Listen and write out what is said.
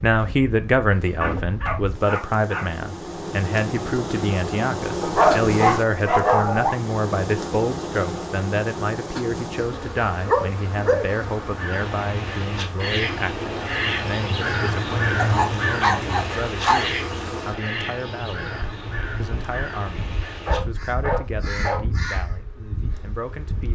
Now he that governed the elephant was but a private man, and had he proved to be Antiochus, Eleazar had performed nothing more by this bold stroke than that it might appear he chose to die when he had the bare hope of thereby doing a glorious action. Nay, his disappointment often told him to his brother Felix how the entire battle began. His entire army, which was crowded together in a deep valley, and broken to pieces